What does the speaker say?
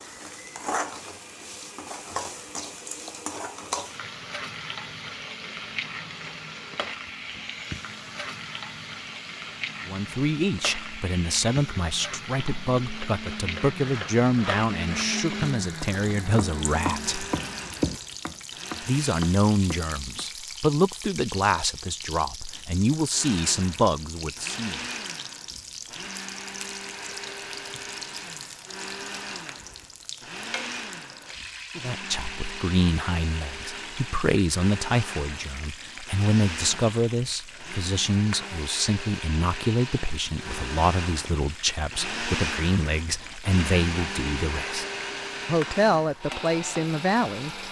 $1.3 each, but in the 7th, my striped bug got the tubercular germ down and shook him as a terrier does a rat. These are known germs, but look through the glass at this drop, and you will see some bugs with seeds. That chap with green hind legs, he preys on the typhoid germ, and when they discover this, physicians will simply inoculate the patient with a lot of these little chaps with the green legs, and they will do the rest. Hotel at the place in the valley